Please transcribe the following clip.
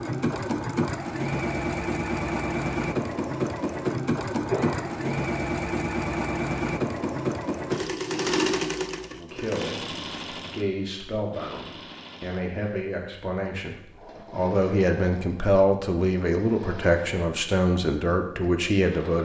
Spellbound in a heavy explanation. Although he had been compelled to leave a little protection of stones and dirt to which he had devoted